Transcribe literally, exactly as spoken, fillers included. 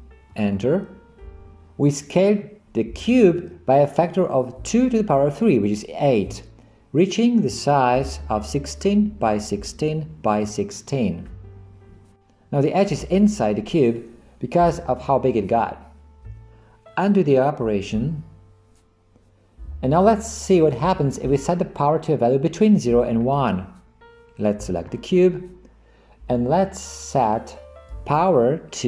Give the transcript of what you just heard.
Enter. We scaled the cube by a factor of two to the power of three, which is eight, reaching the size of sixteen by sixteen by sixteen. Now the edge is inside the cube because of how big it got. Undo the operation. And now let's see what happens if we set the power to a value between zero and one. Let's select the cube and let's set power to